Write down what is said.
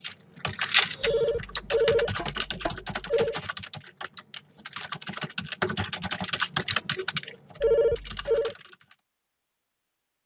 (no speech)